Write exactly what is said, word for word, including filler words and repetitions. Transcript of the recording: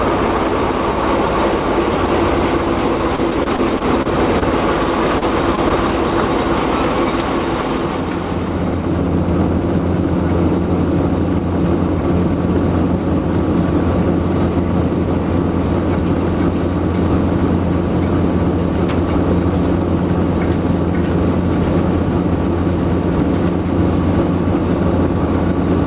(no speech)